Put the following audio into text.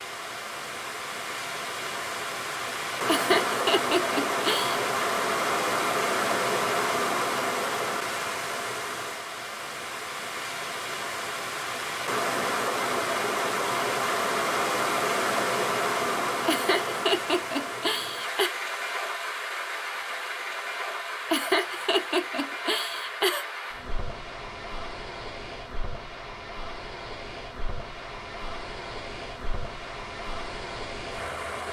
(no speech)